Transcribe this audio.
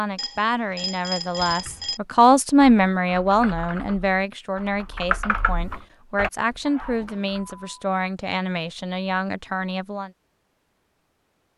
battery, nevertheless, recalls to my memory a well-known and very extraordinary case in point where its action proved the means of restoring to animation a young attorney of London.